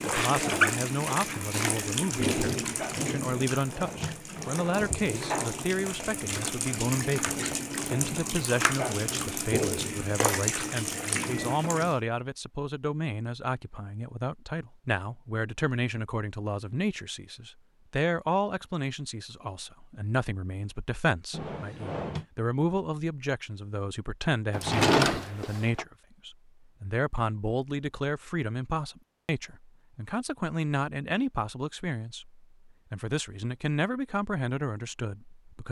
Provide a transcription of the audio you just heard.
The Philosopher has no option whether he will remove the apparent or leave it untouched, for in the latter case, the theory respecting this would be bonum vacans, into the possession of which the fatalist would have a right to enter, and takes all morality out of its supposed domain as occupying it without title. Now, where determination according to laws of nature ceases, there all explanation ceases also, and nothing remains but defense, i.e., the removal of the objections of those who pretend to have seen into the nature of things, and thereupon boldly declare freedom impossible in nature, and consequently not in any possible experience. And for this reason it can never be comprehended or understood.